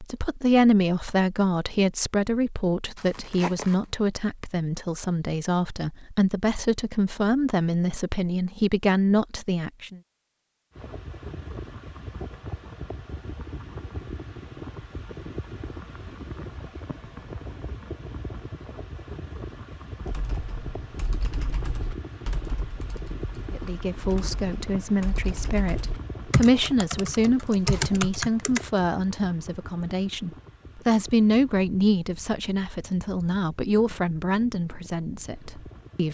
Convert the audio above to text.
To put the enemy off their guard, he had spread a report that he was not to attack them till some days after, and the better to confirm them in this opinion, he began not the action. Give full scope to his military spirit. Commissioners were soon appointed to meet and confer on terms of accommodation. There has been no great need of such an effort until now, but your friend Brandon presents it.